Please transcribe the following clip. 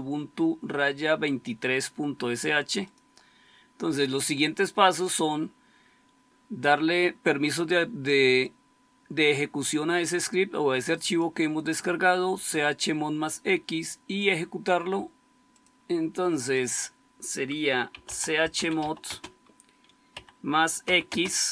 Ubuntu raya 23.sh. Entonces los siguientes pasos son darle permisos de ejecución a ese script o a ese archivo que hemos descargado, chmod +x, y ejecutarlo. Entonces sería chmod +x